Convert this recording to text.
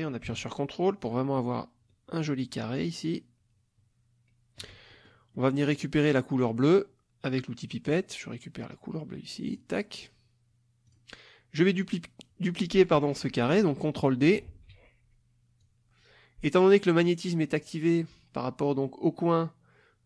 en appuyant sur CTRL pour vraiment avoir un joli carré ici. On va venir récupérer la couleur bleue avec l'outil pipette. Je récupère la couleur bleue ici, tac. Je vais dupliquer ce carré, donc CTRL D. Étant donné que le magnétisme est activé par rapport donc au coin